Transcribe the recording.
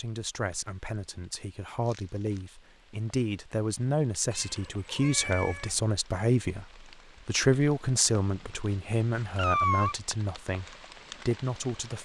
distress and penitence he could hardly believe. Indeed, there was no necessity to accuse her of dishonest behaviour. The trivial concealment between him and her amounted to nothing, did not alter the